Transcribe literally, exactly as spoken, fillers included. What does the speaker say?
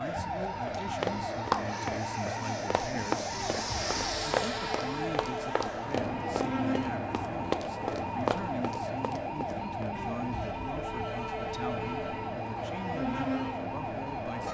Flexible conditions, okay, some slight repairs, I think the client gets a credit seeing the added fees. These are necessary even to enjoy the Guilford hospitality of a genuine member of the Buffalo Bicycle